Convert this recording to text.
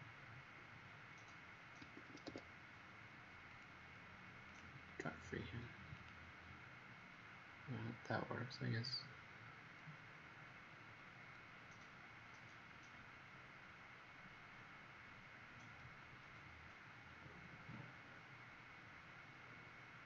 Got free hand. I hope that works, I guess.